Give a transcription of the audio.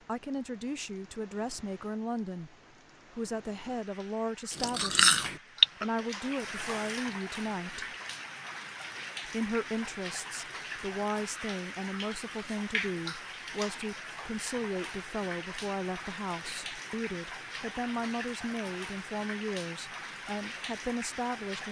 I can introduce you to a dressmaker in London, who is at the head of a large establishment, and I will do it before I leave you tonight. In her interests, the wise thing and the merciful thing to do was to conciliate the fellow before I left the house. Rooted had been my mother's maid in former years, and had been established